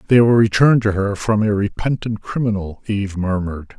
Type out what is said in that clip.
They will return to her from a repentant criminal, Eve murmured.